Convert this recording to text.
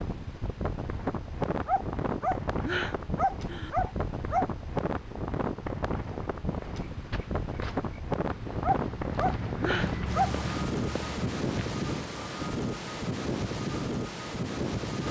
(no speech)